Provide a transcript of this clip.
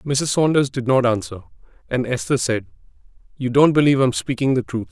Mrs. Saunders did not answer, and Esther said, "You don't believe I'm speaking the truth."